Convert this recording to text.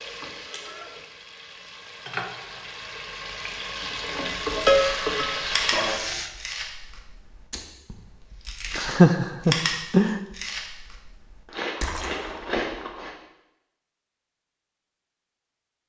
(no speech)